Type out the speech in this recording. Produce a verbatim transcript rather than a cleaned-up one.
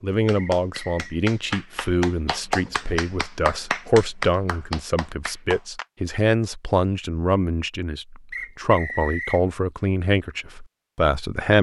living in a bog swamp, eating cheap food in the streets paved with dust, horse dung and consumptive spits. His hands plunged and rummaged in his trunk while he called for a clean handkerchief. Fast as the ham